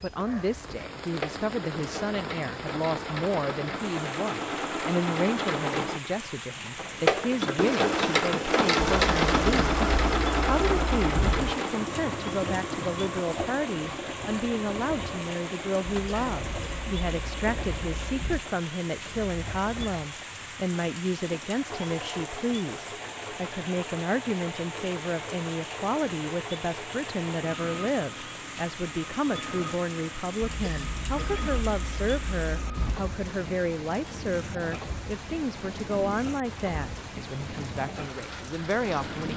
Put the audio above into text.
But on this day he discovered that his son and heir had lost more than he had won, and an arrangement had been suggested to him that his winnings should go to pay the person whose losings. How would it be if he should consent to go back to the Liberal party on being allowed to marry the girl he loved? He had extracted his secret from him at Killancodlem, and might use it against him if she pleased. I could make an argument in favour of any equality with the best Briton that ever lived, as would become a true-born Republican. How could her love serve her, how could her very life serve her, if things were to go on like that? It's when he comes back from the races, and very often when he